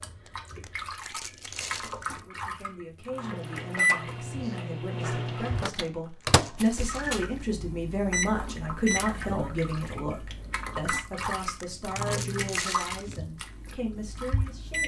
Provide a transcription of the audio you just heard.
The occasion of the enigmatic scene I had witnessed at the breakfast table necessarily interested me very much, and I could not help giving it a look. Thus, across the star-jeweled horizon came mysterious shapes.